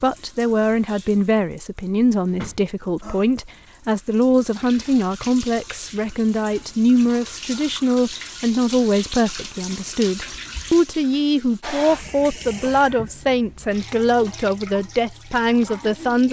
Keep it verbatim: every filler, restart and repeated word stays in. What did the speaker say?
But there were and had been various opinions on this difficult point, as the laws of hunting are complex, recondite, numerous, traditional, and not always perfectly understood. Woe to ye who pour forth the blood of saints and gloat over the death pangs of the sons